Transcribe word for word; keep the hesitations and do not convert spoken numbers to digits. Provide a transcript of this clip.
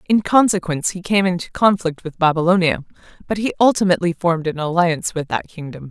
In consequence, he came into conflict with Babylonia, but he ultimately formed an alliance with that kingdom.